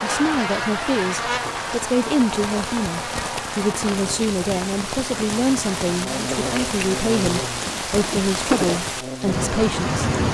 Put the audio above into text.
He smiled at her fears, but gave in to her humour. He would see her soon again and possibly learn something which would amply repay him, both for his trouble and his patience.